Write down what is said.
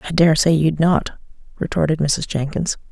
"I dare say you'd not," retorted Mrs. Jenkins.